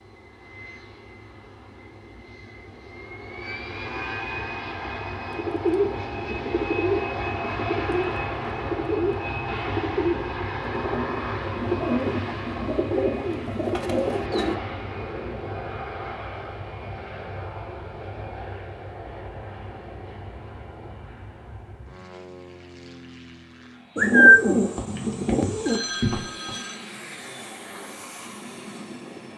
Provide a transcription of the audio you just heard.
(no speech)